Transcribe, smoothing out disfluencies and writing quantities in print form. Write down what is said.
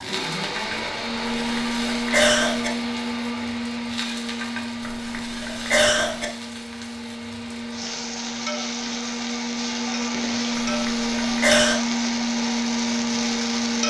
(no speech)